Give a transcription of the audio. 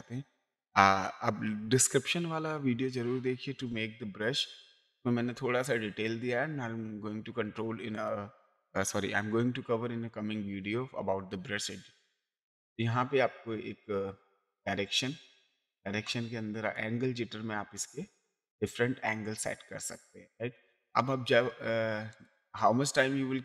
सकते हैं। अब डिस्क्रिप्शन वाला वीडियो ज़रूर देखिए टू मेक द ब्रश, तो मैंने थोड़ा सा डिटेल दिया है। I am going to I am going to cover in a coming video about the brush edit. यहाँ पे आपको एक डायरेक्शन के अंदर एंगल जिटर में आप इसके डिफरेंट एंगल सेट कर सकते हैं, राइट। अब जब how much time you will